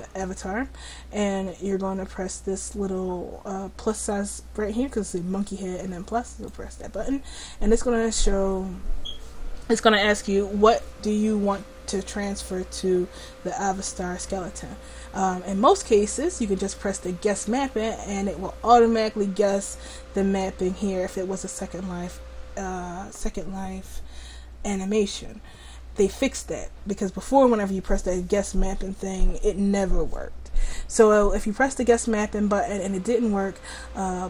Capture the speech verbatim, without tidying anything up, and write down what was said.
avatar, and you're going to press this little uh, plus size right here, because the monkey head and then plus, so press that button, and it's going to show, it's going to ask you what do you want to transfer to the Avastar skeleton. Um, in most cases, you can just press the guess mapping and it will automatically guess the mapping here if it was a Second Life uh, Second Life animation. They fixed that, because before, whenever you press that guess mapping thing, it never worked. So if you press the guess mapping button and it didn't work, uh,